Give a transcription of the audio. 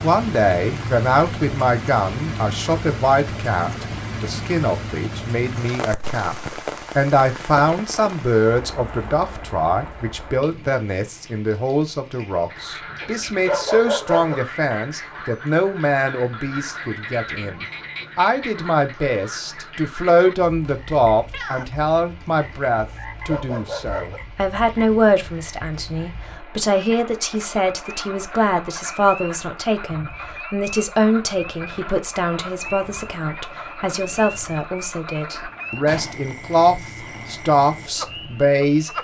One day, when out with my gun, I shot a wild cat, the skin of which made me a cap. And I found some birds of the dove tribe, which built their nests in the holes of the rocks. This made so strong a fence that no man or beast could get in. I did my best to float on the top and held my breath to do so. I have had no word from Mr. Anthony, but I hear that he said that he was glad that his father was not taken, and that his own taking he puts down to his brother's account, as yourself, sir, also did. Rest in cloth, stuffs, baize,